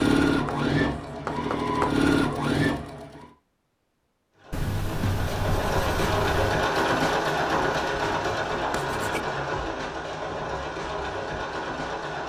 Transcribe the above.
(no speech)